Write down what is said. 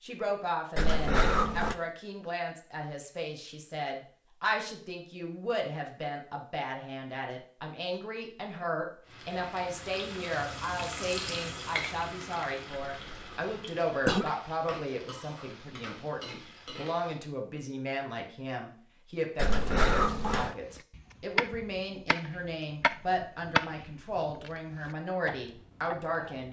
She broke off, and then, after a keen glance at his face, she said, "I should think you would have been a bad hand at it. I'm angry and hurt, and if I stay here, I'll say things I shall be sorry for." I looked it over, thought probably it was something pretty important, belonging to a busy man like him. He affected to search his pockets. It would remain in her name, but under my control during her minority. How darkened